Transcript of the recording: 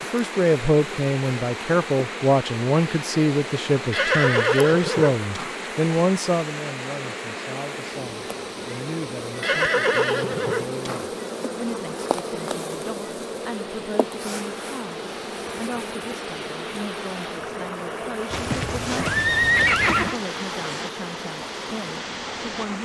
First ray of hope came when, by careful watching, one could see that the ship was turning very slowly. Then one saw the men running from side to side and knew that an attempt was going on. Then at length they came to the door and proposed to go in the car. And after this battle, he had gone to explain what clothes she took with night. He followed Madame de Chantal then to one